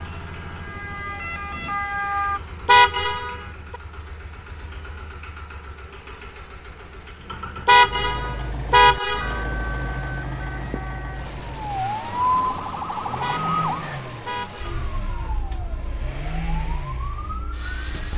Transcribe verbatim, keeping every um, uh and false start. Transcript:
(no speech)